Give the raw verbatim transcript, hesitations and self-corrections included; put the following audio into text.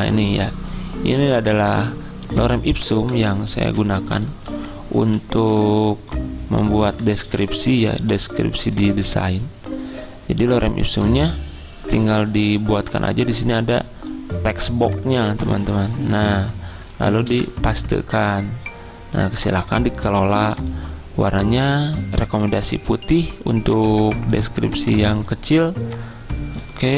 ini ya, ini adalah lorem ipsum yang saya gunakan untuk membuat deskripsi ya, deskripsi di desain. Jadi lorem ipsumnya tinggal dibuatkan aja. Di sini ada text boxnya teman-teman. Nah, lalu dipastekan. Nah, silahkan dikelola warnanya. Rekomendasi putih untuk deskripsi yang kecil.